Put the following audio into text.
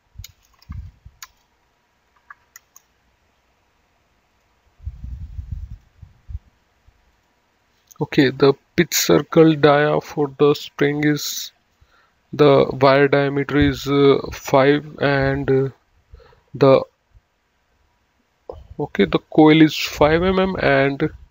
Okay, the pitch circle dia for the spring is, the wire diameter is 5, and the coil is 5 mm, and